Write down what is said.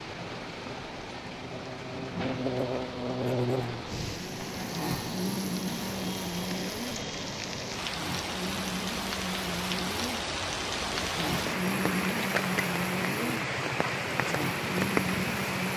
(no speech)